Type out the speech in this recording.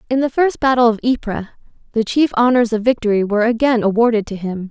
In the First Battle of Ypres, the chief honors of victory were again awarded to him.